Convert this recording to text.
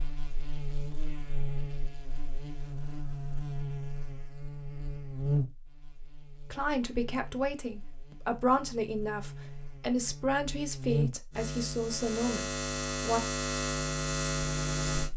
Client to be kept waiting abruptly enough, and sprang to his feet as he saw Sir Norman. "What